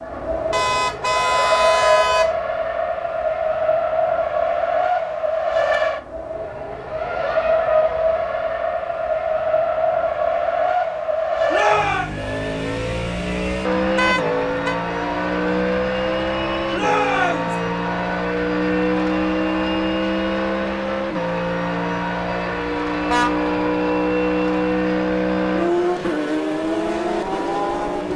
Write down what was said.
(no speech)